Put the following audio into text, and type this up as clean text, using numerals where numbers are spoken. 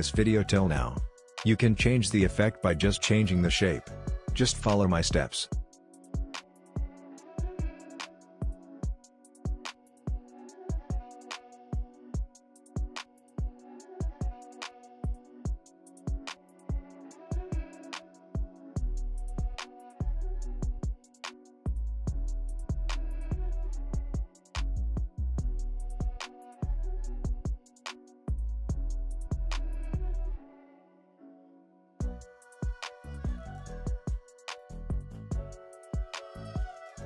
this video till now. You can change the effect by just changing the shape. Just follow my steps.